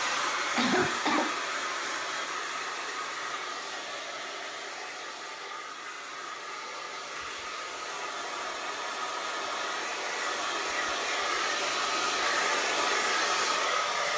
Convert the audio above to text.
(no speech)